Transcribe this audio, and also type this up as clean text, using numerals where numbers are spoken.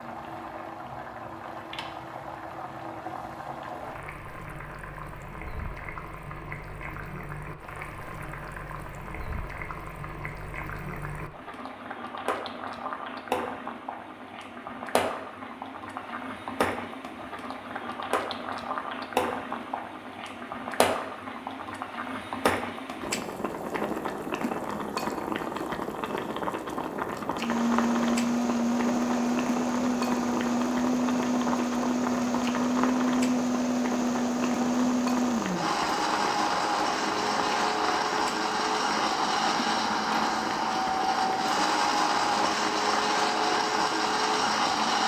(no speech)